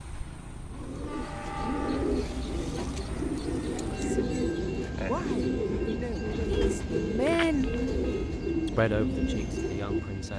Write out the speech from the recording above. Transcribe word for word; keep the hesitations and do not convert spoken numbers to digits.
Why? No, it's the men. Spread over the cheeks of the young princess